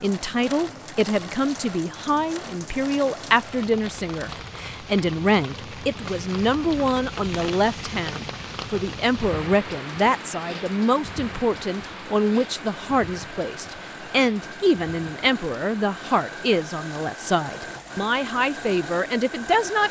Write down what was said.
Entitled, it had come to be High Imperial After-Dinner Singer, and in rank, it was #1 on the left hand, for the Emperor reckoned that side the most important on which the heart is placed, and even in an emperor the heart is on the left side. My high favor, and if it does not